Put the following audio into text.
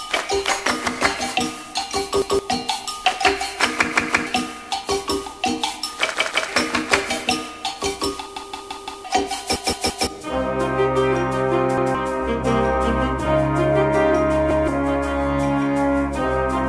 (no speech)